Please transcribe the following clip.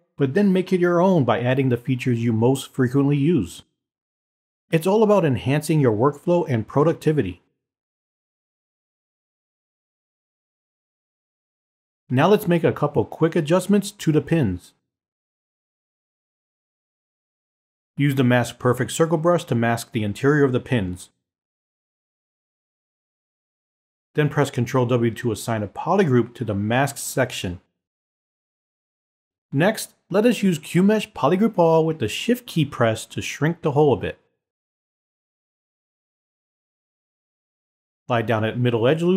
but then make it your own by adding the features you most frequently use. It's all about enhancing your workflow and productivity. Now let's make a couple quick adjustments to the pins. Use the Mask Perfect circle brush to mask the interior of the pins. Then press Ctrl W to assign a polygroup to the mask section. Next, let us use QMesh Polygroup All with the Shift key pressed to shrink the hole a bit. Slide down at middle edge loop